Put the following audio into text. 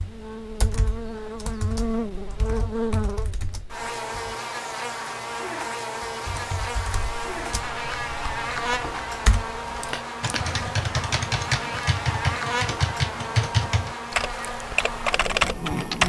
(no speech)